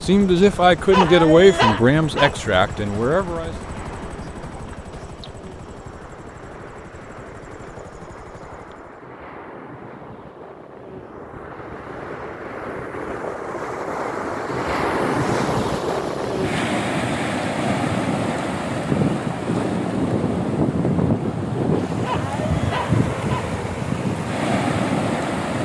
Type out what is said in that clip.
Seemed as if I couldn't get away from Graham's extract, and wherever I...